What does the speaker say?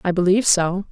I believe so.